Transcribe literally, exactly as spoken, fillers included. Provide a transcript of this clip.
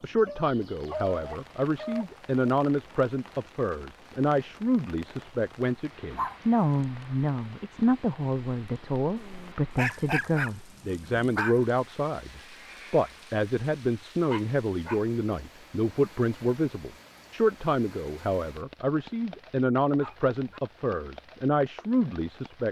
A short time ago, however, I received an anonymous present of hers, and I shrewdly suspect whence it came. No, no, it's not the whole world at all, protected the girl. They examined the road outside, but as it had been snowing heavily during the night, no footprints were visible. A short time ago, however, I received an anonymous present of hers, and I shrewdly suspect